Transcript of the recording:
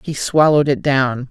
He swallowed it down.